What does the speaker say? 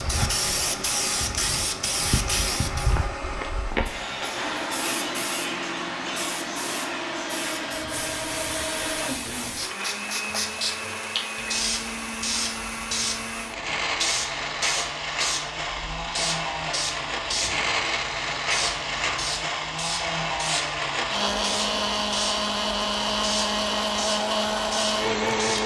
(no speech)